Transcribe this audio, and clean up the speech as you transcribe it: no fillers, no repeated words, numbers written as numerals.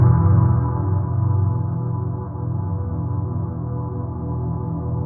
(no speech)